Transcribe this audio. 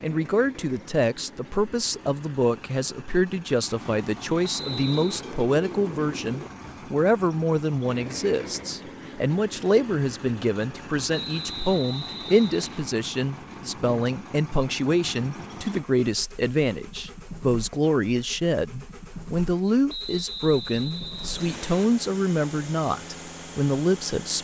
In regard to the text, the purpose of the book has appeared to justify the choice of the most poetical version wherever more than one exists, and much labor has been given to present each poem in disposition, spelling, and punctuation to the greatest advantage. Beau's glory is shed. When the lute is broken, sweet tones are remembered not. When the lips have